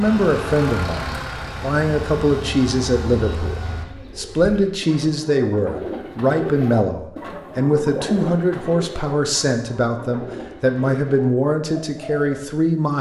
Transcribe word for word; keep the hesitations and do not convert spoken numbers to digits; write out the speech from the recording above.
I remember a friend of mine buying a couple of cheeses at Liverpool. Splendid cheeses they were, ripe and mellow, and with a two hundred horsepower scent about them that might have been warranted to carry three miles.